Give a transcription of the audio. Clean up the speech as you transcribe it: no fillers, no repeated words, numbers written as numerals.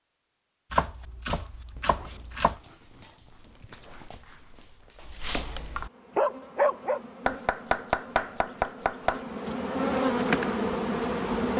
(no speech)